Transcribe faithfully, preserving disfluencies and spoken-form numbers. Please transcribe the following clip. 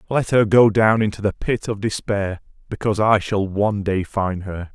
Let her go down into the pit of despair, because I shall one day find her.